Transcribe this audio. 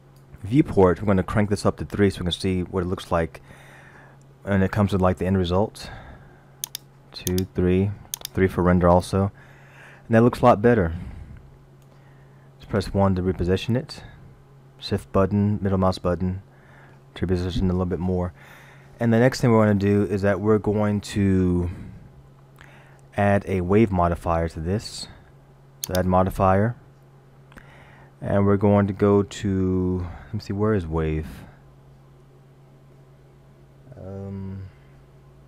viewport, we're going to crank this up to 3 so we can see what it looks like and it comes with like the end result. 2, 3 for render also, and that looks a lot better. Let's press 1 to reposition it, shift button, middle mouse button to reposition a little bit more. And the next thing we're going to do is that we're going to add a wave modifier to this. So add modifier, and we're going to go to, let me see, where is wave?